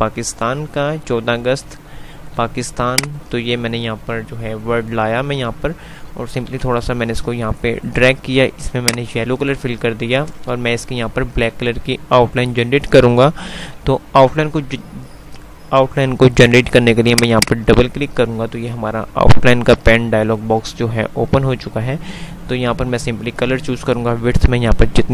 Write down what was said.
पाकिस्तान का 14 अगस्त पाकिस्तान, तो ये मैंने यहाँ पर जो है वर्ड लाया मैं यहाँ पर, और सिंपली थोड़ा सा मैंने इसको यहाँ पे ड्रैग किया, इसमें मैंने येलो कलर फिल कर दिया और मैं इसके यहाँ पर ब्लैक कलर की आउटलाइन जनरेट करूँगा। तो आउटलाइन को जनरेट करने के लिए मैं यहाँ पर डबल क्लिक करूँगा, तो ये हमारा आउटलाइन का पेन डायलॉग बॉक्स जो है ओपन हो चुका है। तो यहाँ पर मैं सिंपली कलर चूज़ करूँगा, विड्थ में यहाँ पर जितनी